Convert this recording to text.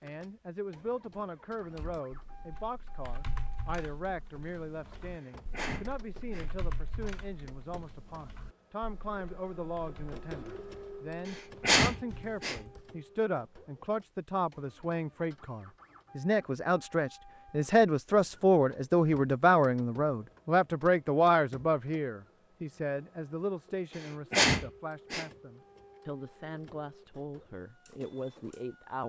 and, as it was built upon a curve in the road, a boxcar, either wrecked or merely left standing, could not be seen until the pursuing engine was almost upon it. Tom climbed over the logs in the tender. Then, balancing carefully, he stood up and clutched the top of the swaying freight car. His neck was outstretched, and his head was thrust forward as though he were devouring the road. "We'll have to break the wires above here," he said, as the little station in Reseca flashed past them. Till the sand glass told her it was the 8th hour.